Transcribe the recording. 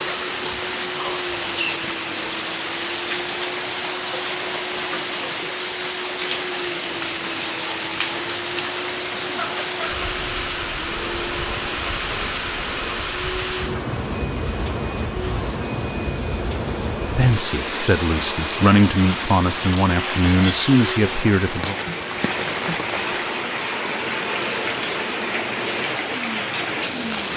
"Fancy," said Lucy, running to meet Conniston one afternoon as soon as he appeared at the door.